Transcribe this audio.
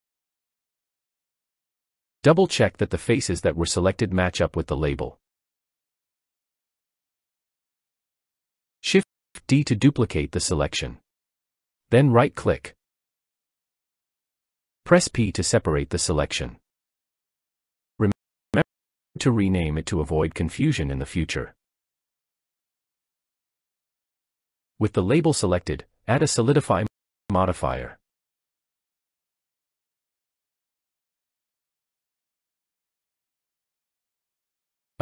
Double-check that the faces that were selected match up with the label. Shift-D to duplicate the selection. Then right-click. Press P to separate the selection. Remember to rename it to avoid confusion in the future. With the label selected, add a solidify modifier.